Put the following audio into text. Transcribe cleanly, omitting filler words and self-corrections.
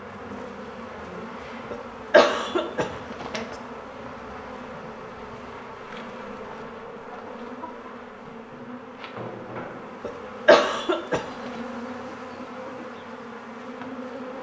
(no speech)